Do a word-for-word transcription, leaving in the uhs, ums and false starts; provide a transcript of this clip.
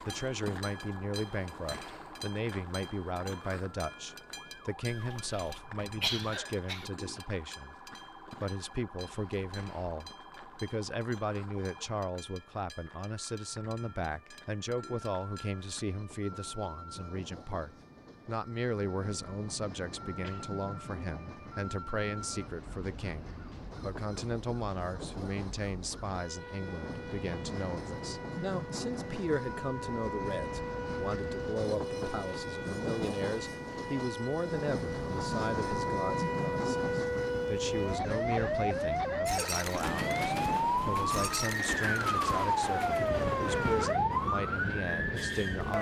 The treasury might be nearly bankrupt. The navy might be routed by the Dutch. The king himself might be too much given to dissipation. But his people forgave him all, because everybody knew that Charles would clap an honest citizen on the back and joke with all who came to see him feed the swans in Regent Park. Not merely were his own subjects beginning to long for him and to pray in secret for the king, but continental monarchs who maintained spies in England began to know of this. Now, since Peter had come to know the Reds and wanted to blow up the palaces of the millionaires, he was more than ever on the side of his gods and goddesses. That she was no mere plaything of his idle hours, but was like some strange exotic serpent whose poison might in the end sting the